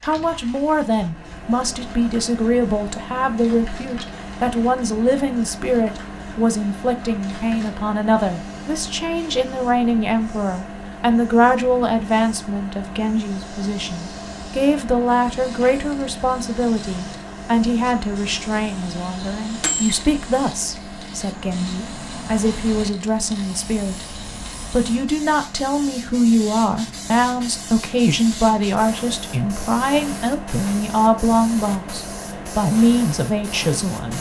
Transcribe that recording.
How much more, then, must it be disagreeable to have the repute that one's living spirit was inflicting pain upon another? This change in the reigning emperor, and the gradual advancement of Genji's position, gave the latter greater responsibility, and he had to restrain his wandering. "You speak thus," said Genji, as if he was addressing the spirit, "but you do not tell me who you are. Sounds occasioned by the artist in prying open the oblong box by means of a chisel and